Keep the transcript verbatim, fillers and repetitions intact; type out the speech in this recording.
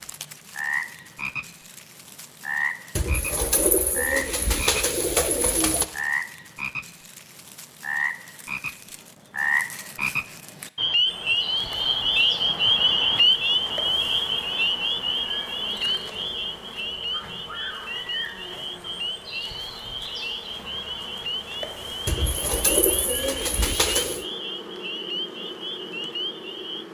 (no speech)